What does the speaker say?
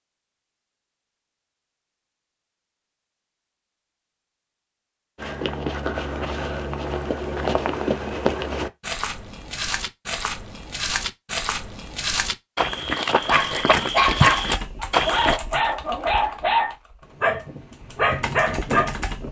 (no speech)